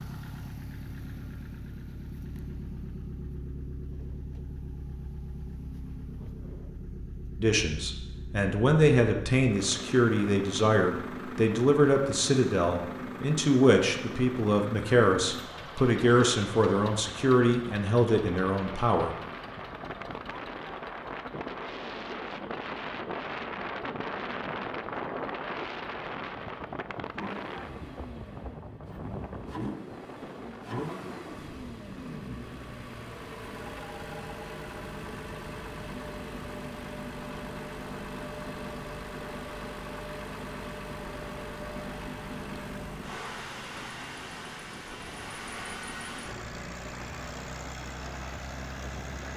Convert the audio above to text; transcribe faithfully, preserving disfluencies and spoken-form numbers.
Conditions. And when they had obtained the security they desired, they delivered up the citadel, into which the people of Machaerus put a garrison for their own security and held it in their own power.